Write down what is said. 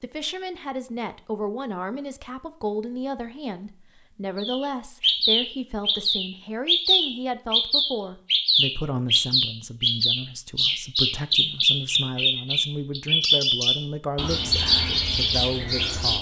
The fisherman had his net over one arm and his cap of gold in the other hand. Nevertheless, there he felt the same hairy thing he had felt before. They put on the semblance of being generous to us, of protecting us, and of smiling on us, and we would drink their blood and lick our lips at it, the velvet talk